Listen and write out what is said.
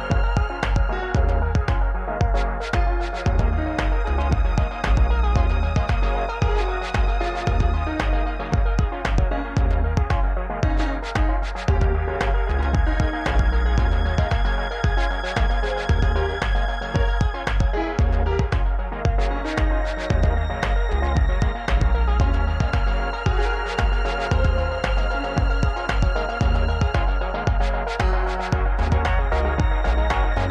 (no speech)